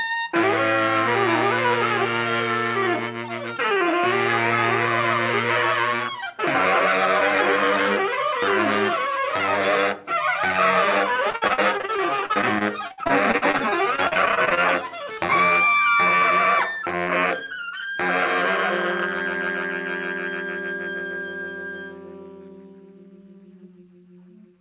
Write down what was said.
(no speech)